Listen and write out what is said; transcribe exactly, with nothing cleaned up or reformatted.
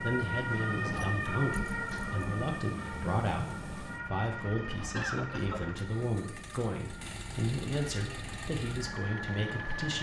Then the headman was dumbfounded, and reluctantly brought out five gold pieces and gave them to the woman, going, and he answered that he was going to make a petition